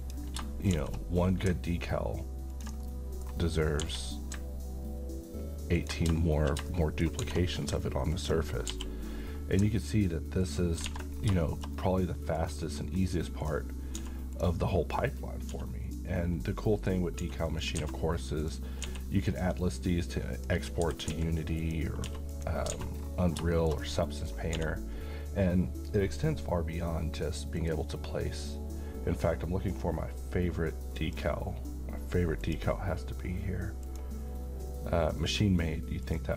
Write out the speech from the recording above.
you know, one good decal deserves 18 more duplications of it on the surface. And you can see that this is, you know, probably the fastest and easiest part of the whole pipeline for me. And the cool thing with Decal Machine, of course, is you can atlas these to export to Unity or Unreal or Substance Painter, and it extends far beyond just being able to place. In fact, I'm looking for my favorite decal. My favorite decal has to be here. Machine Made. You think that